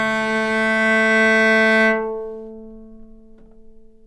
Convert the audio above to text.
(no speech)